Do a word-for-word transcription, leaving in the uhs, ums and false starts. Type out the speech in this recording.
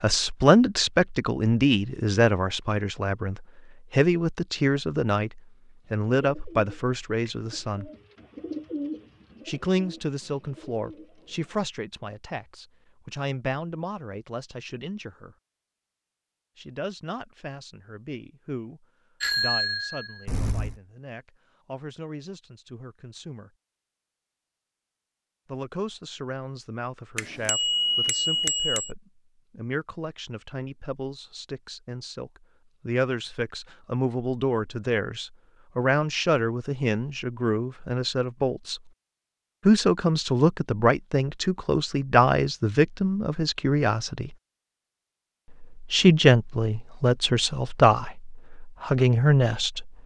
A splendid spectacle indeed is that of our spider's labyrinth, heavy with the tears of the night and lit up by the first rays of the sun. She clings to the silken floor. She frustrates my attacks, which I am bound to moderate lest I should injure her. She does not fasten her bee, who, dying suddenly of a bite in the neck, offers no resistance to her consumer. The Lycosa surrounds the mouth of her shaft with a simple parapet, a mere collection of tiny pebbles, sticks, and silk. The others fix a movable door to theirs, a round shutter with a hinge, a groove, and a set of bolts. Whoso comes to look at the bright thing too closely dies the victim of his curiosity. She gently lets herself die, hugging her nest